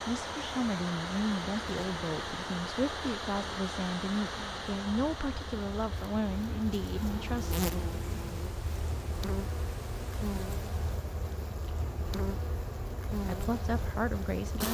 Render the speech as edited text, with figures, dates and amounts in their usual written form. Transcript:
Mr. Shamardine leaned against the old boat and came swiftly across the sand to meet them. He had no particular love for women, indeed, and trusted them. I plucked up Heart of Grace and